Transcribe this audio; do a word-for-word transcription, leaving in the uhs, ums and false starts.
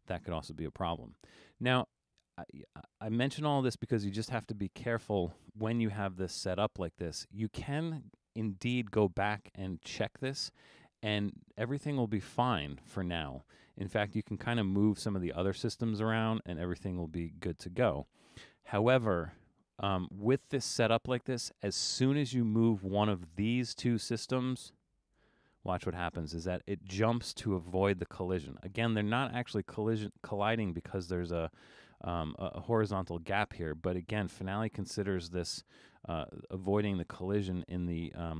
that could also be a problem. Now, I, I mention all this because you just have to be careful when you have this set up like this. You can indeed go back and check this, and everything will be fine for now. In fact, you can kind of move some of the other systems around and everything will be good to go. However, um, with this setup like this, as soon as you move one of these two systems, watch what happens is that it jumps to avoid the collision. Again, they're not actually collision colliding because there's a, um, a horizontal gap here. But again, Finale considers this uh, avoiding the collision in the um,